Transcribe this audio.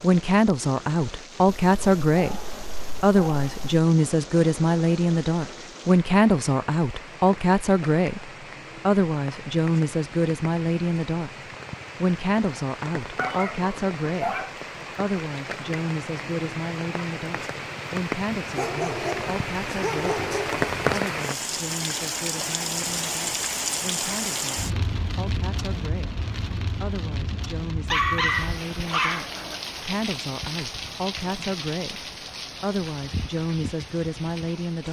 When candles are out, all cats are grey. Otherwise, Joan is as good as my lady in the dark. When candles are out, all cats are grey. Otherwise, Joan is as good as my lady in the dark. When candles are out, all cats are grey. Otherwise, Joan is as good as my lady in the dark. When candles are out, all cats are grey. Otherwise, Joan is as good as my lady in the dark. When candles are out, all cats are grey. Otherwise, Joan is as good as my lady in the dark. Candles are out, all cats are grey. Otherwise, Joan is as good as my lady in the dark.